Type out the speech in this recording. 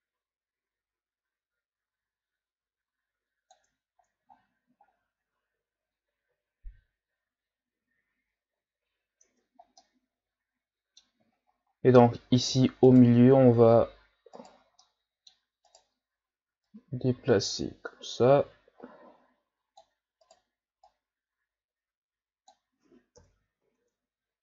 Et donc ici au milieu, on va déplacer comme ça.